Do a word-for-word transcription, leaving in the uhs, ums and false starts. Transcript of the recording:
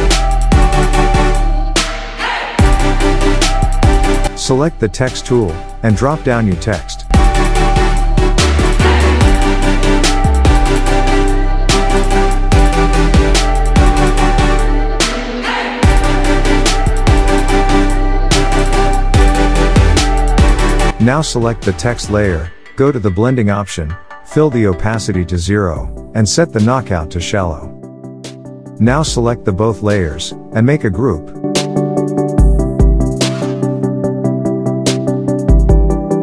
Select the text tool, and drop down your text. Now select the text layer, go to the blending option, fill the opacity to zero, and set the knockout to shallow. Now select the both layers, and make a group.